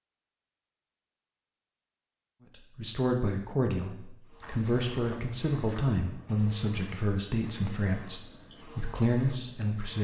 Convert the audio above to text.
Restored by a cordial, conversed for a considerable time on the subject of her estates in France, with clearness and precision.